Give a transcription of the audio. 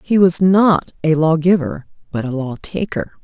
He was not a lawgiver, but a law taker.